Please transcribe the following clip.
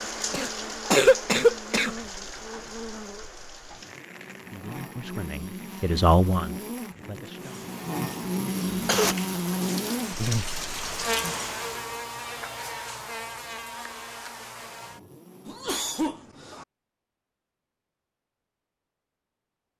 Or swimming, it is all one. Like a stone.